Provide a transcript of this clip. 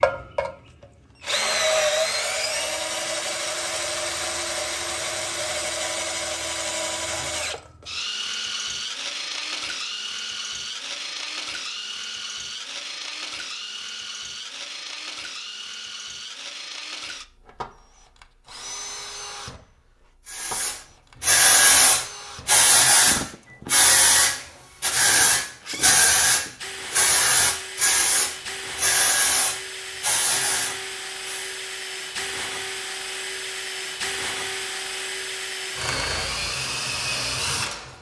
(no speech)